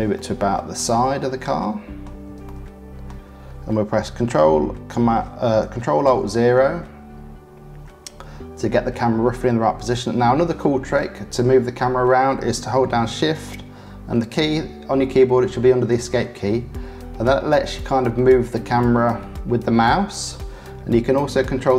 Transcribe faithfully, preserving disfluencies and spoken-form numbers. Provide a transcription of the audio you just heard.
Move it to about the side of the car. And we'll press Control, uh, Control Alt zero to get the camera roughly in the right position. Now another cool trick to move the camera around is to hold down Shift and the key on your keyboard, it should be under the Escape key. And that lets you kind of move the camera with the mouse. And you can also control